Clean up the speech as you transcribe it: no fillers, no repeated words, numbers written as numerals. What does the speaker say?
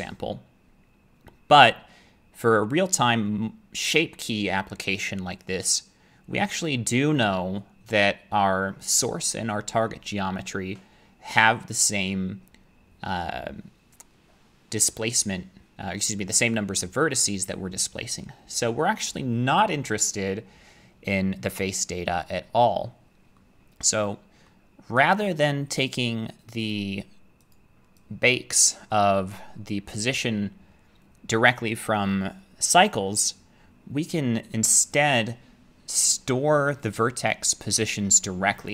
example. But for a real-time shape key application like this, we actually do know that our source and our target geometry have the same displacement, the same numbers of vertices that we're displacing. So we're actually not interested in the face data at all. So rather than taking the bakes of the position directly from cycles, we can instead store the vertex positions directly